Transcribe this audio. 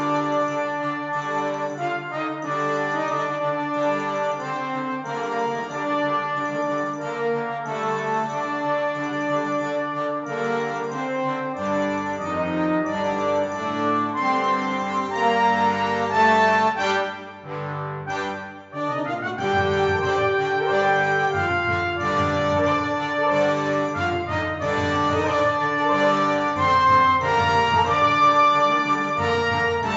(no speech)